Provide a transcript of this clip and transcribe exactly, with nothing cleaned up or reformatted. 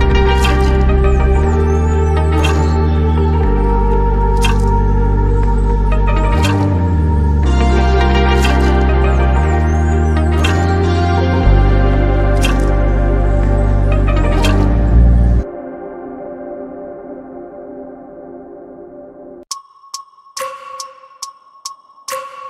(no speech)